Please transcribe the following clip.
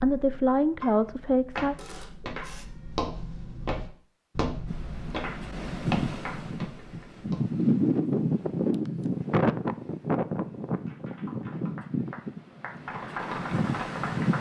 under the flying clouds of her excitement.